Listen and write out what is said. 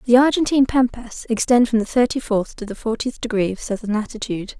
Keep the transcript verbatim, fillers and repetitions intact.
The Argentine pampas extend from the thirty-fourth to the fortieth degree of southern latitude.